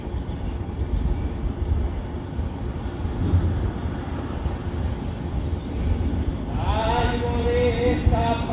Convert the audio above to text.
(no speech)